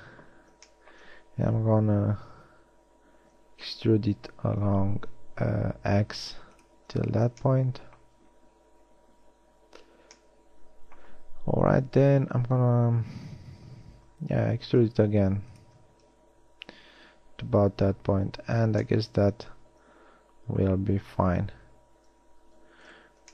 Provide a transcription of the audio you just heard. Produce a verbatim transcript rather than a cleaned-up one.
I'm gonna extrude it along uh, X till that point. Alright, then I'm gonna yeah extrude it again to about that point, and I guess that will be fine.